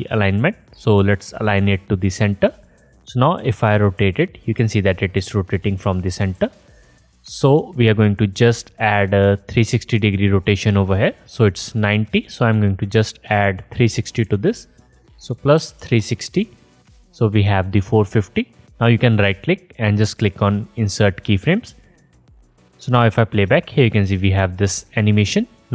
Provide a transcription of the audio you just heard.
alignment. So let's align it to the center. So now if I rotate it, you can see that it is rotating from the center. So we are going to just add a 360 degree rotation over here. So it's 90. So I'm going to just add 360 to this. So plus 360. So we have the 450. Now you can right click and just click on insert keyframes. So now if I play back here, you can see we have this animation.